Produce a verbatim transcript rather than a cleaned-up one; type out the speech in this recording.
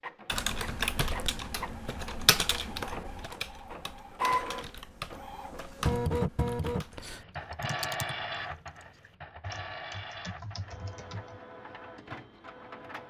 (no speech)